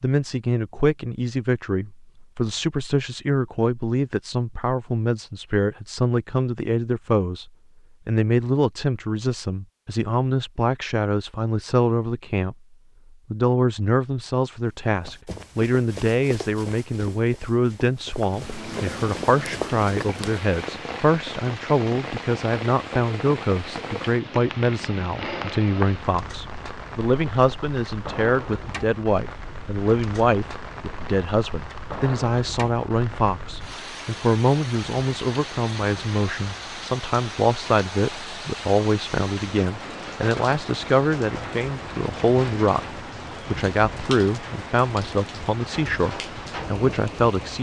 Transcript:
The Mincy gained a quick and easy victory, for the superstitious Iroquois believed that some powerful medicine spirit had suddenly come to the aid of their foes, and they made little attempt to resist them. As the ominous black shadows finally settled over the camp, the Delawares nerved themselves for their task. Later in the day, as they were making their way through a dense swamp, they heard a harsh cry over their heads. "First, I am troubled because I have not found Gokos, the great white medicine owl," continued Running Fox. "The living husband is interred with the dead wife, and the living wife with the dead husband." Then his eyes sought out Running Fox, and for a moment he was almost overcome by his emotion, sometimes lost sight of it, but always found it again, and at last discovered that it came through a hole in the rock, which I got through and found myself upon the seashore, at which I felt exceedingly